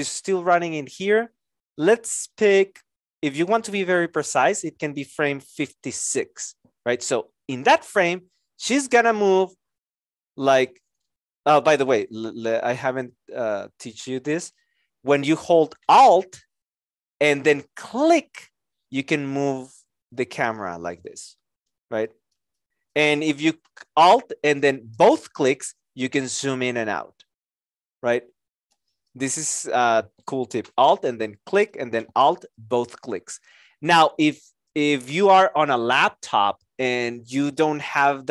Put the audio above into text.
It's still running in here. Let's pick, if you want to be very precise, it can be frame 56, right? So in that frame, she's gonna move like, oh, by the way, I haven't teach you this. When you hold Alt and then click, you can move the camera like this, right? And if you Alt and then both clicks, you can zoom in and out, right? This is a cool tip. Alt and then click and then Alt, both clicks. Now, if you are on a laptop and you don't have